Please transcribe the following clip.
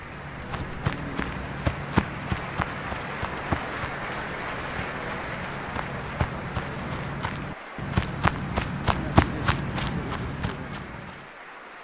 (no speech)